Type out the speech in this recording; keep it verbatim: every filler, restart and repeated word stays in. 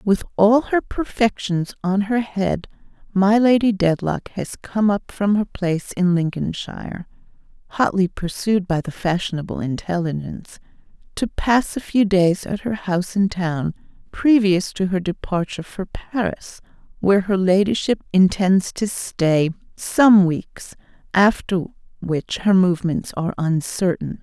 With all her perfections on her head, my Lady Dedlock has come up from her place in Lincolnshire, hotly pursued by the fashionable intelligence, to pass a few days at her house in town, previous to her departure for Paris, where her ladyship intends to stay some weeks, after which her movements are uncertain.